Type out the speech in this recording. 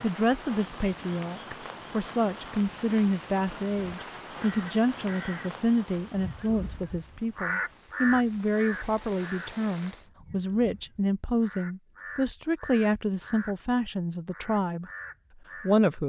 The dress of this patriarch, for such, considering his vast age, in conjunction with his affinity and influence with his people, he might very properly be termed, was rich and imposing, though strictly after the simple fashions of the tribe.